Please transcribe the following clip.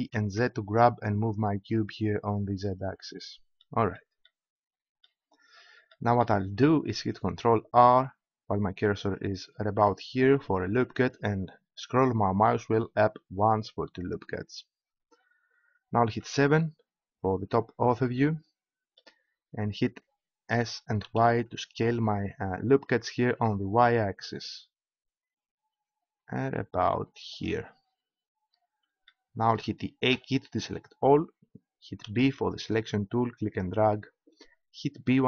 and Z to grab and move my cube here on the Z axis. Alright. Now what I'll do is hit Ctrl R while my cursor is at about here for a loop cut and scroll my mouse wheel up once for 2 loop cuts. Now I'll hit 7 for the top ortho view and hit S and Y to scale my loop cuts here on the Y axis at about here. Now I'll hit the A key to deselect all, hit B for the selection tool, click and drag, hit B